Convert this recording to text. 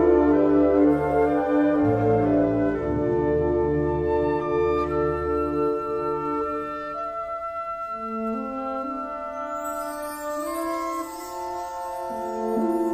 (no speech)